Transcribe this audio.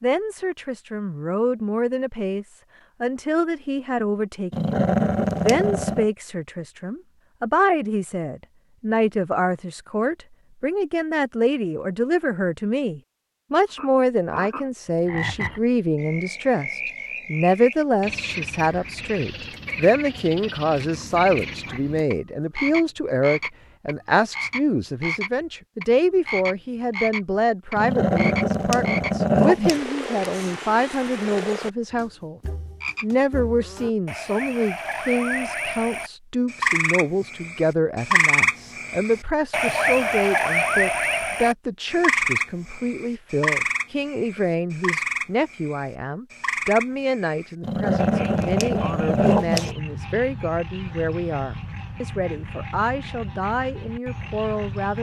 Then Sir Tristram rode more than apace, until that he had overtaken him. Then spake Sir Tristram, "Abide," he said, "knight of Arthur's court, bring again that lady, or deliver her to me." Much more than I can say was she grieving and distressed. Nevertheless she sat up straight. Then the king causes silence to be made, and appeals to Eric, and asks news of his adventure. The day before he had been bled privately in his apartments. With him he had only 500 nobles of his household. Never were seen so many kings, counts, dukes, and nobles together at a mass. And the press was so great and thick that the church was completely filled. King Ivaine, whose nephew I am, dubbed me a knight in the presence of many honorable men in this very garden where we are. Is ready, for I shall die in your quarrel rather